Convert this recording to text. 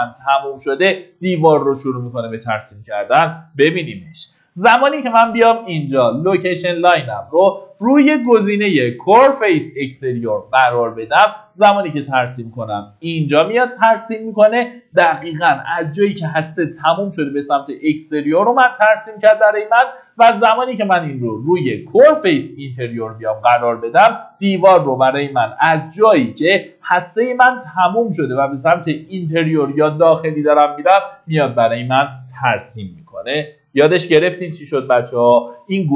تموم شده دیوار رو شروع میکنه به ترسیم کردن. ببینیمش. زمانی که من بیام اینجا لوکیشن لاینم رو روی گزینه کور فیس اکستریور قرار بدم، زمانی که ترسیم کنم اینجا میاد ترسیم میکنه. دقیقاً از جایی که هسته تموم شده به سمت اکستریور رو من ترسیم کرد برای من و زمانی که من این رو روی کور فیس اینتریور بیام قرار بدم، دیوار رو برای من از جایی که هسته من تموم شده و به سمت اینتریور یا داخلی دارم میرم میاد برای من ترسیم میکنه. یادش گرفتین چی شد بچه‌ها؟ این